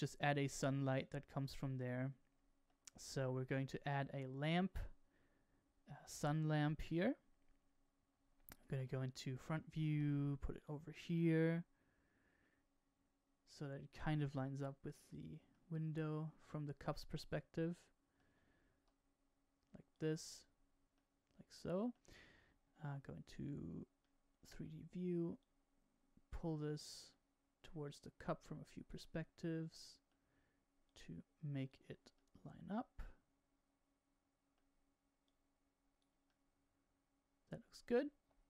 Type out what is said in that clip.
just add a sunlight that comes from there. So we're going to add a lamp, a sun lamp here. I'm going to go into front view, put it over here so that it kind of lines up with the window from the cup's perspective, like this, like so. Go into 3D view, pull this towards the cup from a few perspectives to make it line up. That looks good.